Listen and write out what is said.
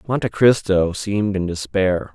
Monte Cristo seemed in despair.